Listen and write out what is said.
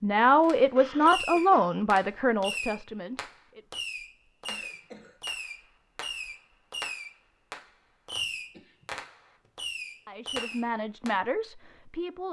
Now it was not alone by the Colonel's testament. I should have managed matters. People